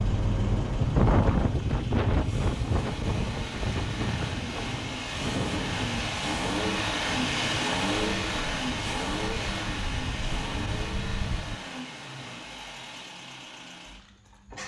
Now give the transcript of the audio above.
(no speech)